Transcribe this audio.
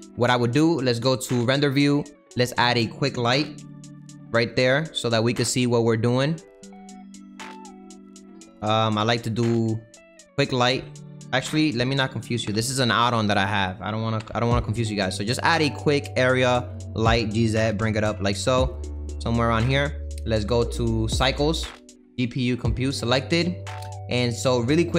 what I would do, let's go to render view. Let's add a quick light right there so that we can see what we're doing. I like to do quick light. Actually, let me not confuse you. This is an add-on that I have. I don't want to confuse you guys. So just add a quick area light GZ, bring it up like so, somewhere around here. Let's go to cycles, GPU compute selected. And so really quick,